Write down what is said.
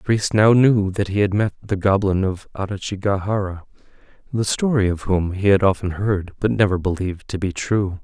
Priest now knew that he had met the goblin of Adachigahara, the story of whom he had often heard but never believed to be true.